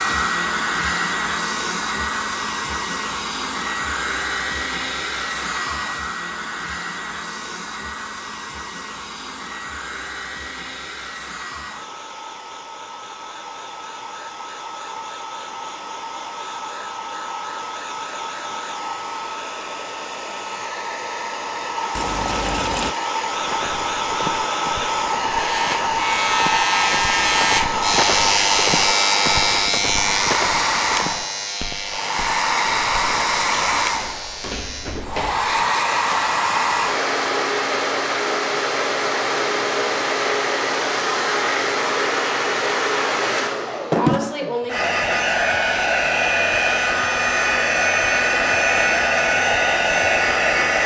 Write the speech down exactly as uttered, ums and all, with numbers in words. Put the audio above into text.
(no speech)